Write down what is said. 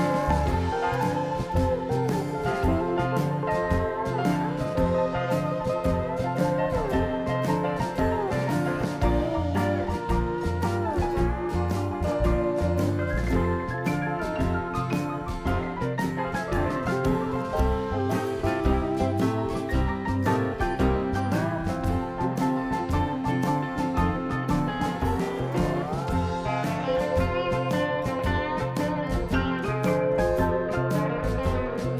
(no speech)